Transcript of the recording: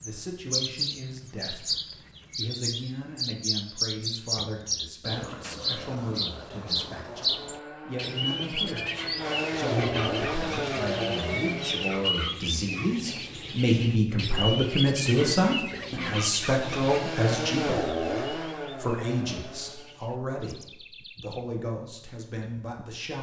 The situation is desperate. He has again and again prayed his father to dispatch a special mover to dispatch it. Yet none appears. Shall he be killed by old age or disease? May he be compelled to commit suicide? As spectral as Jupiter. For ages already, the Holy Ghost has been but the shadow